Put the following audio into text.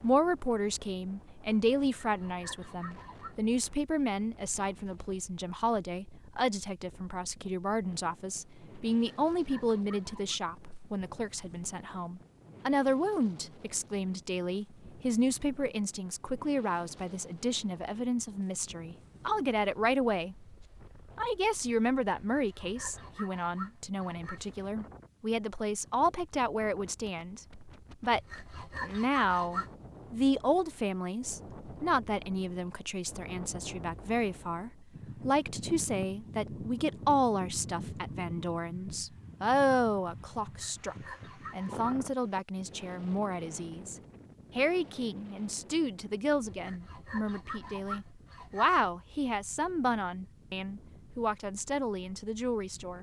More reporters came, and Daly fraternized with them. The newspaper men, aside from the police and Jim Holliday, a detective from Prosecutor Barden's office, being the only people admitted to the shop when the clerks had been sent home. "Another wound!" exclaimed Daly, his newspaper instincts quickly aroused by this addition of evidence of mystery. "I'll get at it right away. I guess you remember that Murray case," he went on, to no one in particular. "We had the place all picked out where it would stand. But now, the old families, not that any of them could trace their ancestry back very far, liked to say that we get all our stuff at Van Doren's." Oh, a clock struck, and Thong settled back in his chair more at his ease. "Harry King and stewed to the gills again," murmured Pete Daly. "Wow, he has some bun on," man, who walked unsteadily into the jewelry store.